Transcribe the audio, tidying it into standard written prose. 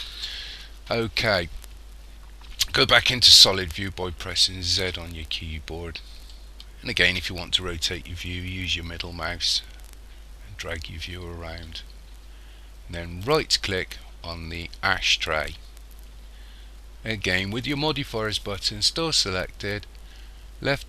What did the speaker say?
Okay, go back into solid view by pressing Z on your keyboard, and again if you want to rotate your view, use your middle mouse and drag your view around, and then right click on the ashtray. Again with your modifiers button still selected, left